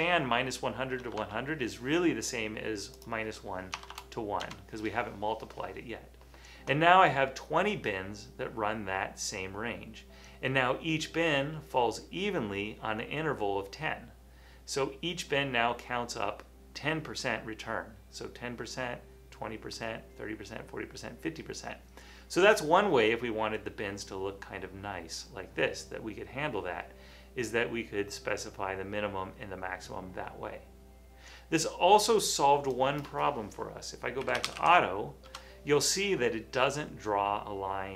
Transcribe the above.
And minus 100 to 100 is really the same as minus 1 to 1 because we haven't multiplied it yet. And now I have 20 bins that run that same range. And now each bin falls evenly on an interval of 10. So each bin now counts up 10% return. So 10%, 20%, 30%, 40%, 50%. So that's one way if we wanted the bins to look kind of nice like this, that we could handle that, is that we could specify the minimum and the maximum that way. This also solved one problem for us. If I go back to auto, you'll see that it doesn't draw a line